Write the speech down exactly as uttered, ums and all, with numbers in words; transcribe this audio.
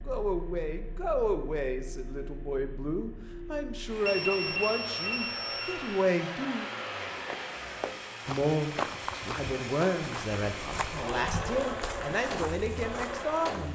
Go away, go away, said Little Boy Blue. I'm sure I don't want you. Get away, do. More other worms are at last year, and I'm going again next autumn.